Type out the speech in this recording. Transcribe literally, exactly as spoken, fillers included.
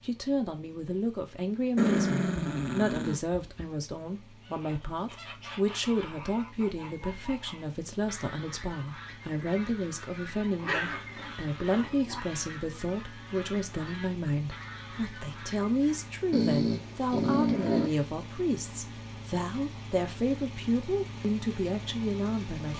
She turned on me with a look of angry amazement, not undeserved, I must own, on my part, which showed her dark beauty in the perfection of its luster and its power. I ran the risk of offending her by bluntly expressing the thought which was then in my mind. What they tell me is true, then. Thou art an enemy of our priests. Thou, their favorite pupil, seemed to be actually alarmed by my